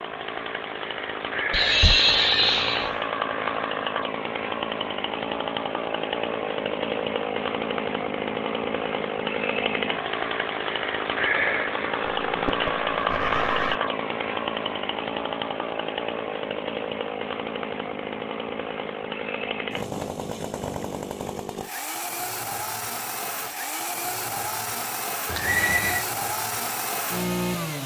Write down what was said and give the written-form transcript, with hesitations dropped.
(no speech)